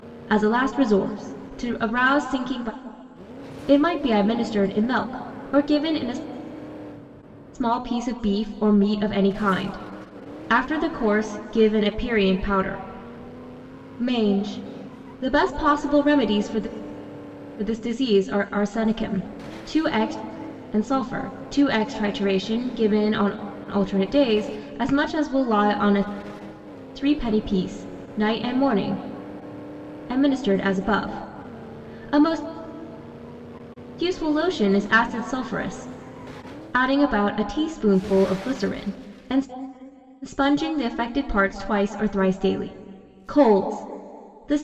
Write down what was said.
as a last resource, to arouse sinking by. It might be administered in milk, or given in a small piece of beef or meat of any kind. After the course, give an aperient powder. Mange. The best possible remedies for this disease are arsenicum, 2x, and sulfur, 2x trituration, given on alternate days, as much as will lie on a 3-penny piece, night and morning, administered as above. A most useful lotion is acid sulphurous, adding about a teaspoonful of glycerin, and sponging the affected parts twice or thrice daily. Colds.